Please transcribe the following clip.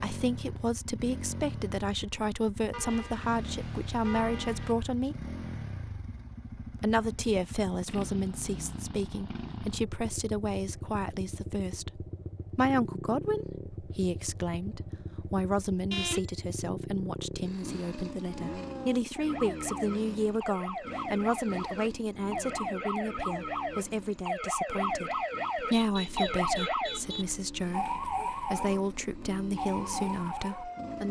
I think it was to be expected that I should try to avert some of the hardship which our marriage has brought on me. Another tear fell as Rosamond ceased speaking, and she pressed it away as quietly as the first. "My Uncle Godwin?" he exclaimed, while Rosamond reseated herself and watched him as he opened the letter. Nearly 3 weeks of the new year were gone, and Rosamond, awaiting an answer to her winning appeal, was every day disappointed. "Now I feel better," said Mrs. Joe, as they all trooped down the hill soon after.